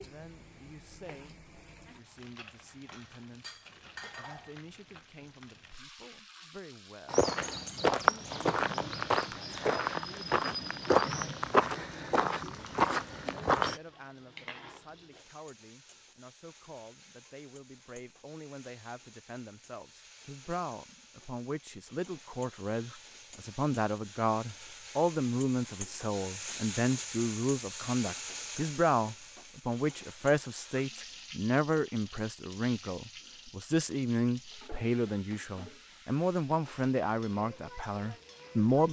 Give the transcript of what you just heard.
Then you say, you seem to deceive intendant, that the initiative came from the people? Very well. In reason, I believe that there is a set of animals that are decidedly cowardly and are so called that they will be brave only when they have to defend themselves. His brow, upon which his little court read, as upon that of a god, all the movements of his soul, and thence drew rules of conduct. His brow, upon which affairs of state never impressed a wrinkle, was this evening paler than usual, and more than one friendly eye remarked that pallor. More